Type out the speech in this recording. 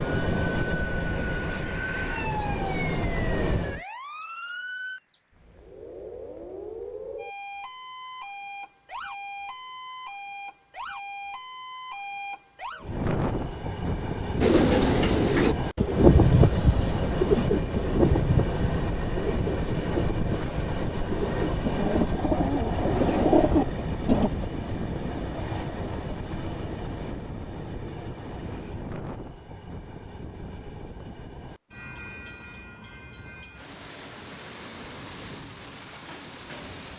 (no speech)